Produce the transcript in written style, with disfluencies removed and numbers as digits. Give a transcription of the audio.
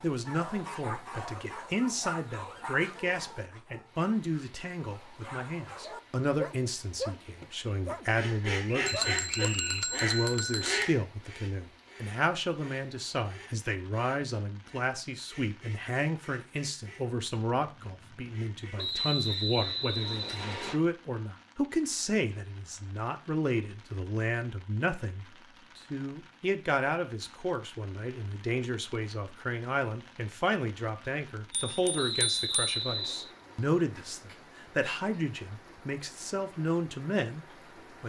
There was nothing for it but to get inside that great gas bag and undo the tangle with my hands. Another instance he gave showing the admirable alertness of the Indians as well as their skill with the canoe. And how shall the man decide as they rise on a glassy sweep and hang for an instant over some rock gulf beaten into by tons of water, whether they can go through it or not? Who can say that it is not related to the land of nothing? He had got out of his course one night in the dangerous ways off Crane Island and finally dropped anchor to hold her against the crush of ice. Noted this thing, that hydrogen makes itself known to men